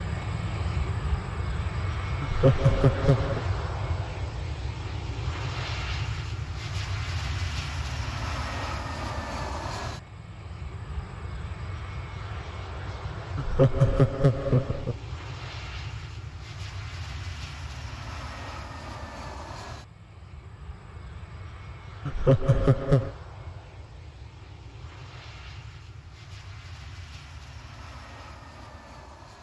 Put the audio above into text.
(no speech)